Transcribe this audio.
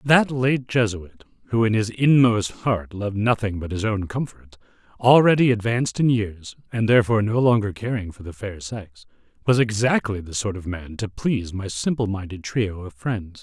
That late Jesuit, who in his inmost heart loved nothing but his own comfort, already advanced in years, and therefore no longer caring for the fair sex, was exactly the sort of man to please my simple-minded trio of friends.